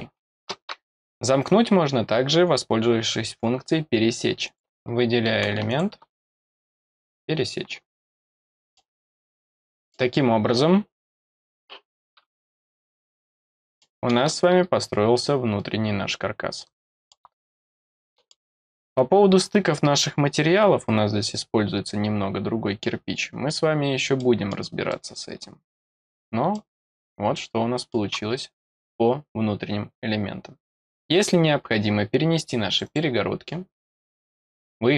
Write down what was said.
Замкнуть можно также, воспользовавшись функцией «Пересечь». Выделяя элемент, пересечь. Таким образом, у нас с вами построился внутренний наш каркас. По поводу стыков наших материалов, у нас здесь используется немного другой кирпич. Мы с вами еще будем разбираться с этим. Но вот что у нас получилось по внутренним элементам. Если необходимо перенести наши перегородки, вы